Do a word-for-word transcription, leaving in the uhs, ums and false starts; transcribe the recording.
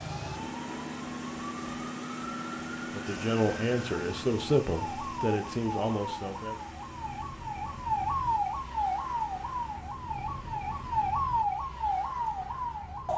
But the general answer is so simple that it seems almost self-evident.